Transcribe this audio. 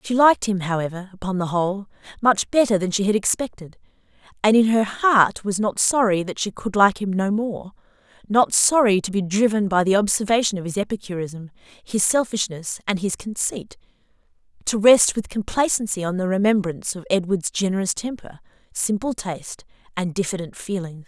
She liked him, however, upon the whole, much better than she had expected, and in her heart was not sorry that she could like him no more, not sorry to be driven by the observation of his epicurism, his selfishness, and his conceit, to rest with complacency on the remembrance of Edward's generous temper, simple taste, and diffident feeling.